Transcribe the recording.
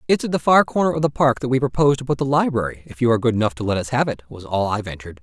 "It's at the far corner of the park that we propose to put the library, if you are good enough to let us have it," was all I ventured.